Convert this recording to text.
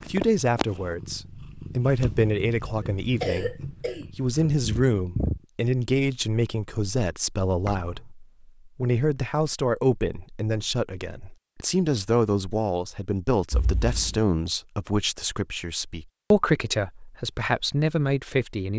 A few days afterwards, it might have been at 8 o'clock in the evening, he was in his room and engaged in making Cosette spell aloud, when he heard the house door open and then shut again. It seemed as though those walls had been built of the deaf stones of which the Scriptures speak. The poor cricketer has perhaps never made 50 in